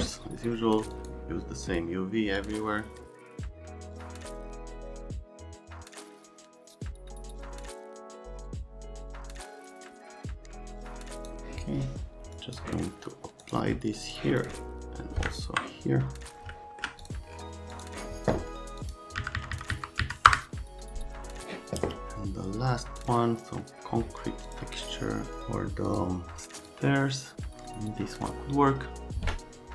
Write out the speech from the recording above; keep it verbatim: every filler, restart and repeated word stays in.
As usual, use the same U V everywhere. Okay, just going to apply this here and also here. And the last one, some concrete texture for the stairs. This one could work.